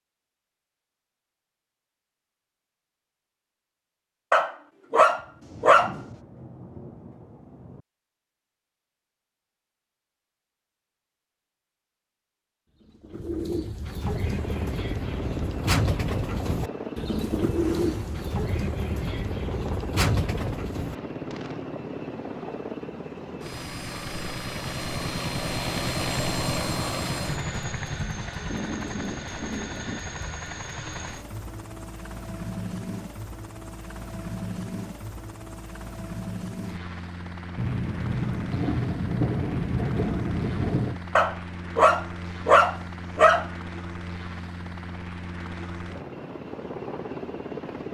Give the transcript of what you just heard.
(no speech)